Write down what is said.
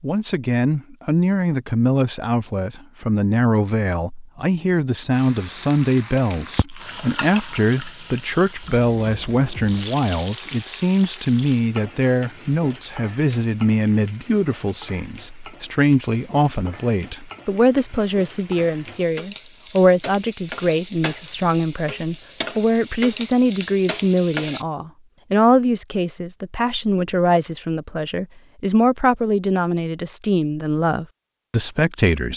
Once again, nearing the Camillus outlet from the narrow vale, I hear the sound of Sunday bells, and after the church bell-less western wilds, it seems to me that their notes have visited me amid beautiful scenes, strangely often of late. But where this pleasure is severe and serious, or where its object is great and makes a strong impression, or where it produces any degree of humility and awe, in all of these cases, the passion which arises from the pleasure is more properly denominated esteem than love. The spectators,